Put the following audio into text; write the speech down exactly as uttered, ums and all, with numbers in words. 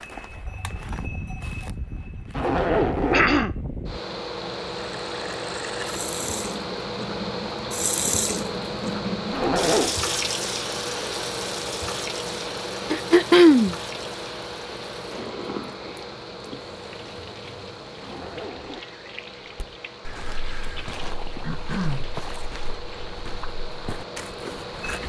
(no speech)